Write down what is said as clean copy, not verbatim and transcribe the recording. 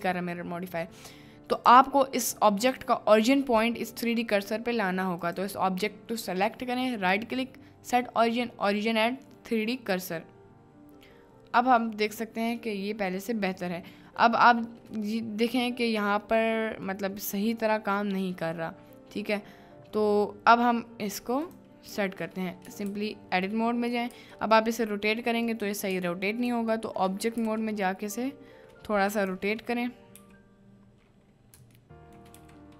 कर रहा mirror modifier. तो आपको इस ऑब्जेक्ट का ओरिजिन पॉइंट इस 3D कर्सर पे लाना होगा। तो इस ऑब्जेक्ट को सेलेक्ट करें, right click, set origin at 3D cursor. अब हम देख सकते हैं कि ये पहले से बेहतर है। अब आप देखें कि यहाँ पर मतलब सही तरह काम नहीं कर रहा, ठीक है। तो अब हम इसको सेट करते हैं, सिंपली एडिट मोड में जाएं। अब आप इसे रोटेट करेंगे तो ये सही रोटेट नहीं होगा, तो ऑब्जेक्ट मोड में जाके से थोड़ा सा रोटेट करें।